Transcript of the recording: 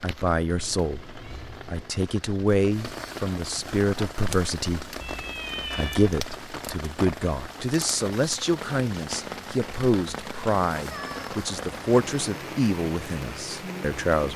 I buy your soul. I take it away from the spirit of perversity. I give it to the good God. To this celestial kindness he opposed pride, which is the fortress of evil within us. Their trials